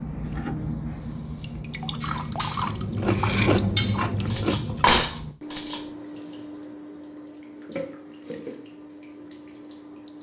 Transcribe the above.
(no speech)